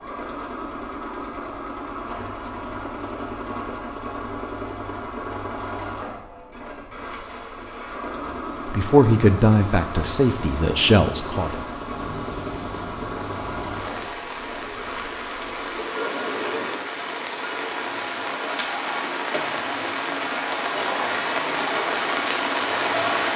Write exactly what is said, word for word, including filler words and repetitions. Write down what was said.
Before he could dive back to safety, the shells caught him.